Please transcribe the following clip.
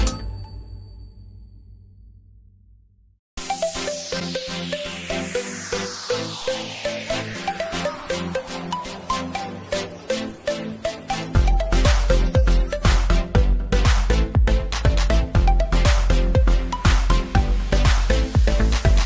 (no speech)